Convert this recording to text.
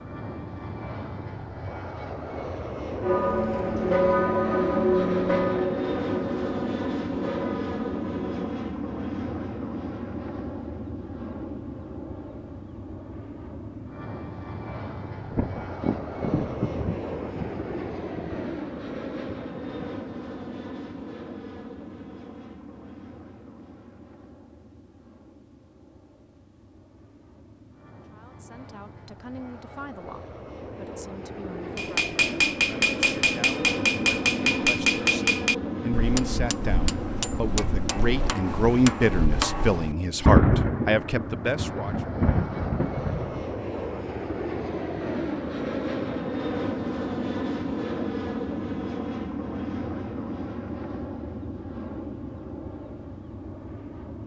Sent out to cunningly defy the law, but it seemed to be only for and Raymond sat down, but with a great and growing bitterness filling his heart. I have kept the best watch.